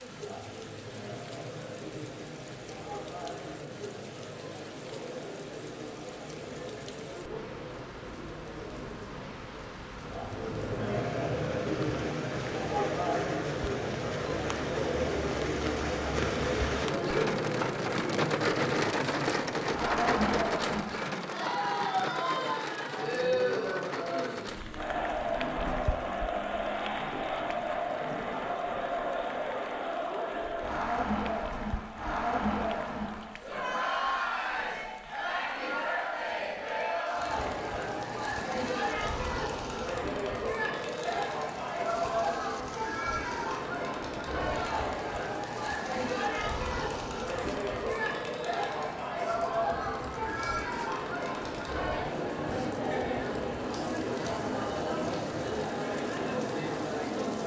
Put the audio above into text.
(no speech)